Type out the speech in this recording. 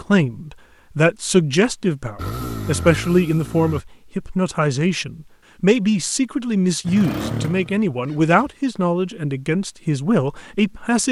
claimed that suggestive power, especially in the form of hypnotization, may be secretly misused to make anyone, without his knowledge and against his will, a passive